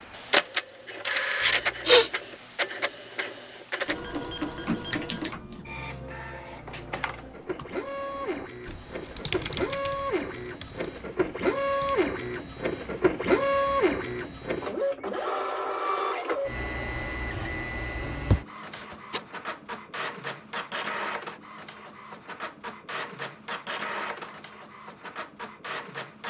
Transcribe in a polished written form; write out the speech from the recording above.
(no speech)